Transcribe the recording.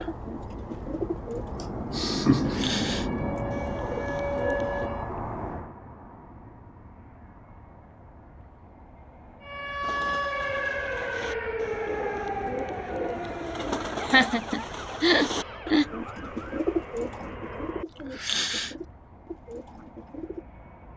(no speech)